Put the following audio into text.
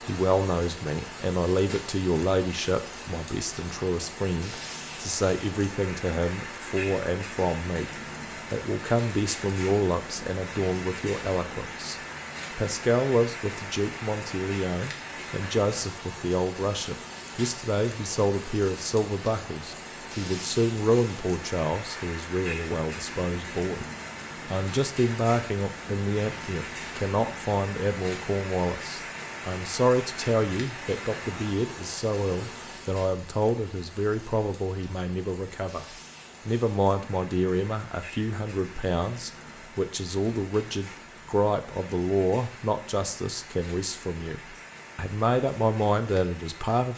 He well knows me, and I leave it to your ladyship, my best and truest friend, to say everything to him for and from me. It will come best from your lips, and adorned with your eloquence. Pascal lives with the Duke Monteriano, and Joseph with the old Russian. Yesterday he sold a pair of silver buckles. He would soon ruin poor Charles, who is really a well-disposed boy. I am just embarking in the Amphion. Cannot find Admiral Cornwallis. I am sorry to tell you that Dr. Beard is so ill that I am told it is very probable he may never recover. Never mind, my dear Emma, a few £100, which is all the rigid gripe of the law, not justice, can wrest from you. I have made up my mind that it is part of